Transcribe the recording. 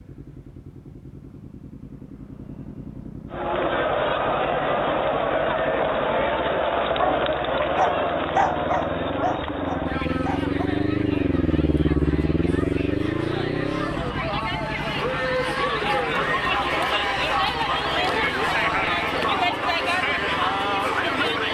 (no speech)